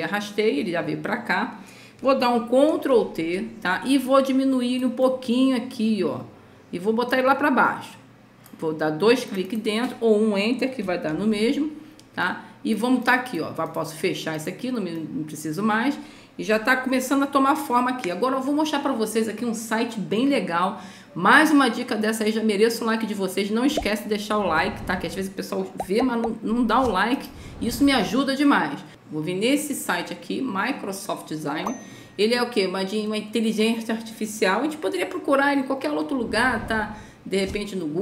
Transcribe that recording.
Arrastei, ele já veio pra cá. Vou dar um Ctrl T, tá? E vou diminuir ele um pouquinho aqui, ó. E vou botar ele lá pra baixo. Vou dar 2 cliques dentro, ou um Enter, que vai dar no mesmo, tá? E vamos tá aqui, ó. Posso fechar isso aqui, não preciso mais. E já tá começando a tomar forma aqui. Agora eu vou mostrar pra vocês aqui um site bem legal. Mais uma dica dessa aí, já mereço o like de vocês. Não esquece de deixar o like, tá? Que às vezes o pessoal vê, mas não dá o like. Isso me ajuda demais. Vou vir nesse site aqui, Microsoft Design. Ele é o quê? Uma inteligência artificial. A gente poderia procurar ele em qualquer outro lugar, tá? De repente no Google.